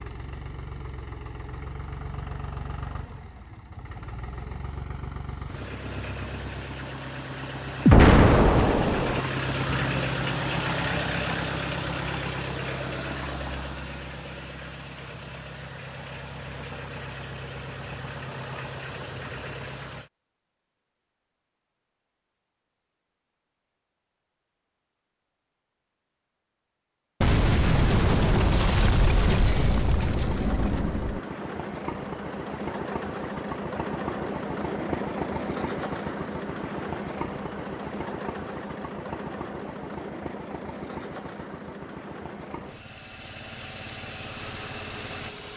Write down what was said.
(no speech)